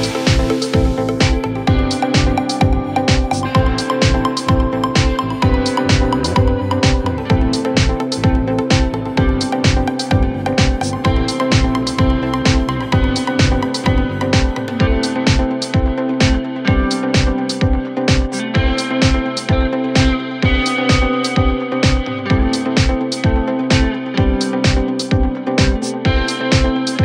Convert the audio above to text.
(no speech)